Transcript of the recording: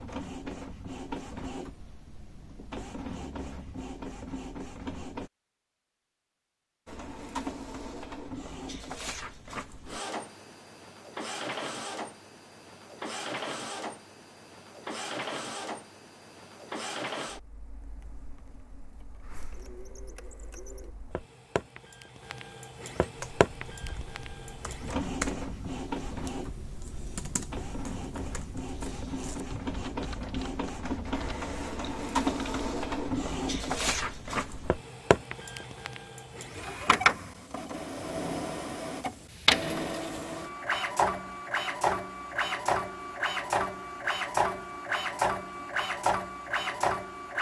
(no speech)